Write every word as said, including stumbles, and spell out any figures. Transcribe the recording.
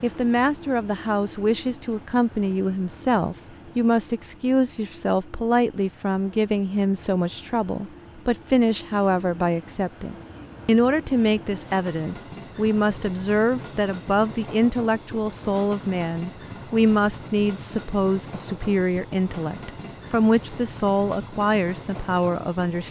If the master of the house wishes to accompany you himself, you must excuse yourself politely from giving him so much trouble, but finish however by accepting. In order to make this evident, we must observe that above the intellectual soul of man we must needs suppose a superior intellect, from which the soul acquires the power of understanding.